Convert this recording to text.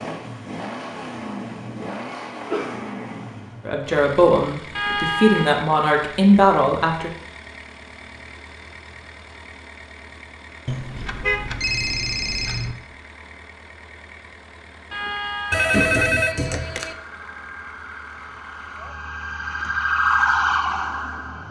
of Jeroboam, defeating that monarch in battle after